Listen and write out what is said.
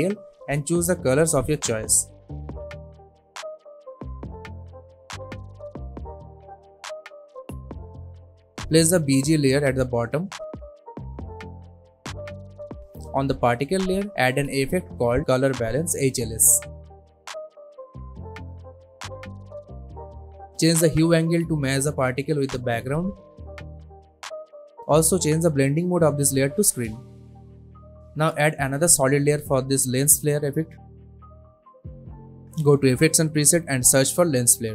and choose the colors of your choice. Place the BG layer at the bottom. On the particle layer, add an effect called Color Balance HLS. Change the hue angle to match the particle with the background. Also change the blending mode of this layer to screen. Now add another solid layer for this lens flare effect. Go to Effects and Preset and search for lens flare.